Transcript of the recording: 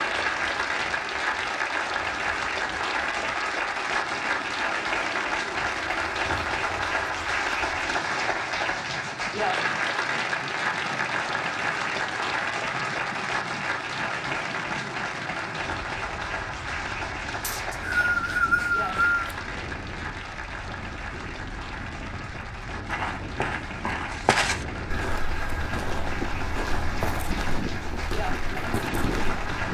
(no speech)